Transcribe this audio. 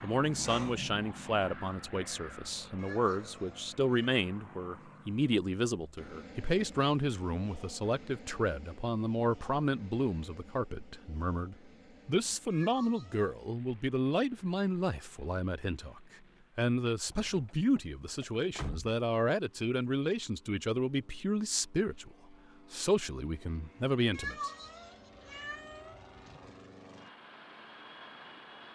The morning sun was shining flat upon its white surface, and the words, which still remained, were immediately visible to her. He paced round his room with a selective tread upon the more prominent blooms of the carpet, and murmured, "This phenomenal girl will be the light of my life while I am at Hintock. And the special beauty of the situation is that our attitude and relations to each other will be purely spiritual. Socially, we can never be intimate."